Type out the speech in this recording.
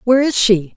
Where is she?